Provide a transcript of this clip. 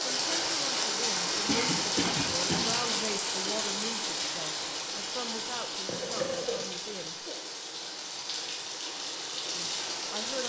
Especially once again, in most tobacco, the brown vape, the water needs its sulfur. A thumb without can stunt, a thumb within. I heard